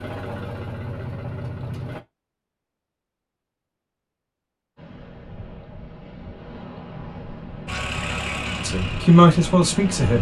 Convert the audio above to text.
He might as well speak to him.